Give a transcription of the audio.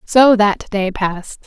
So that day passed.